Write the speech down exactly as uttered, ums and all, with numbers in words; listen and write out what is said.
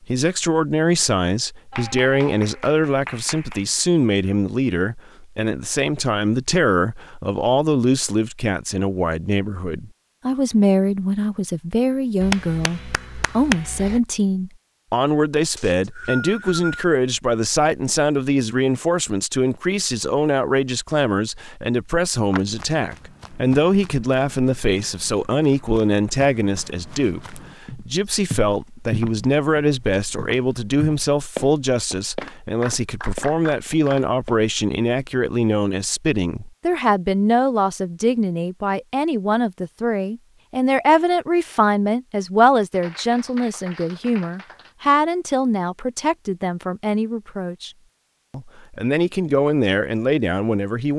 His extraordinary size, his daring, and his utter lack of sympathy soon made him the leader, and at the same time the terror, of all the loose-lived cats in a wide neighborhood. I was married when I was a very young girl, only seventeen. Onward they sped, and Duke was encouraged by the sight and sound of these reinforcements to increase his own outrageous clamors and to press home his attack. And though he could laugh in the face of so unequal an antagonist as Duke, Gypsy felt that he was never at his best or able to do himself full justice unless he could perform that feline operation inaccurately known as spitting. There had been no loss of dignity by any one of the three, and their evident refinement, as well as their gentleness and good humor, had until now protected them from any reproach. And then he can go in there and lay down whenever he